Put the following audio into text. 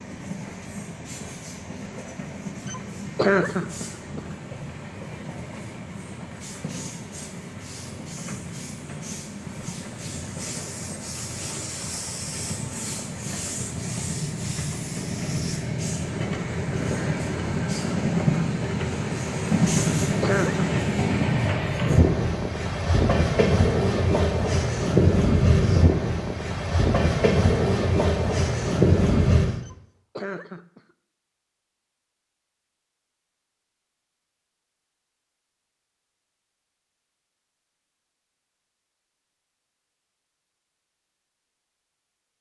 (no speech)